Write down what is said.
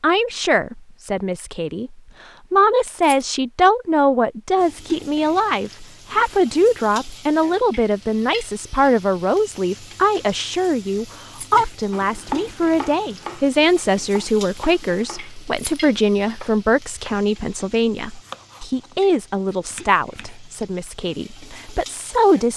"I'm sure," said Miss Katy. "Mama says she don't know what does keep me alive. Half a dewdrop and a little bit of the nicest part of a rose leaf, I assure you, often last me for a day." His ancestors, who were Quakers, went to Virginia from Berks County, Pennsylvania. "He is a little stout," said Miss Katy, "but so